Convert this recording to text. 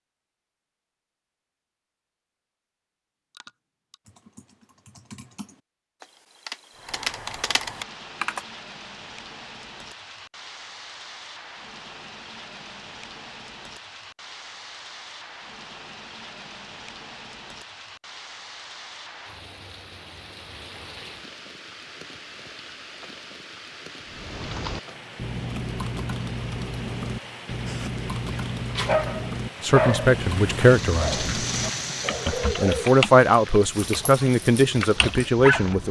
Circumspection, which characterized. And a fortified outpost was discussing the conditions of capitulation with the